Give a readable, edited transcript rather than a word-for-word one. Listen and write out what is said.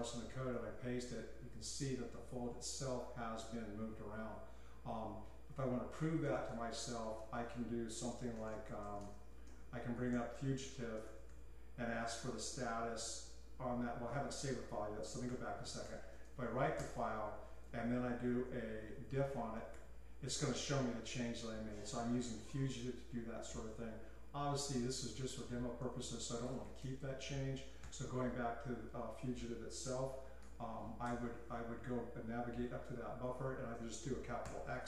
in the code and I paste it, you can see that the fold itself has been moved around. If I want to prove that to myself, I can do something like I can bring up Fugitive and ask for the status on that. Well, I haven't saved the file yet, so let me go back a second. If I write the file and then I do a diff on it, it's going to show me the change that I made. So I'm using Fugitive to do that sort of thing. Obviously, this is just for demo purposes, so I don't want to keep that change. So going back to Fugitive itself, I would go and navigate up to that buffer, and I would just do a capital X